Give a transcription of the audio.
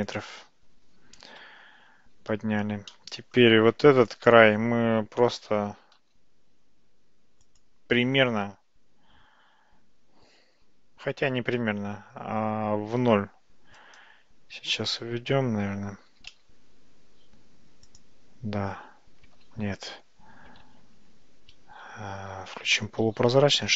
подняли. Теперь вот этот край мы просто примерно, хотя не примерно, а в 0 сейчас введем, наверное. Да, нет. Включим полупрозрачность.